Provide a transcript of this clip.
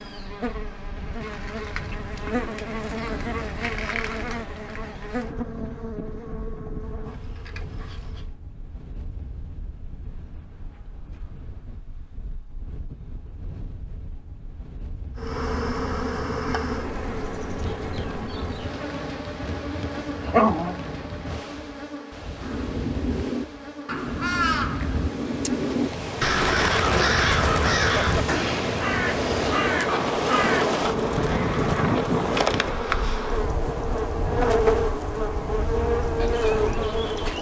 (no speech)